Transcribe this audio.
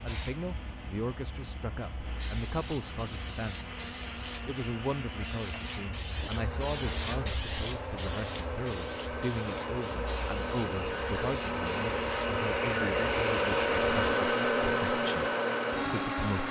At a signal, the orchestra struck up, and the couple started to dance. It was a wonderfully colourful scene, and I saw this part of the toast rehearsed thoroughly, doing it over and over without pause until every detail of it was touched with perfection. To promote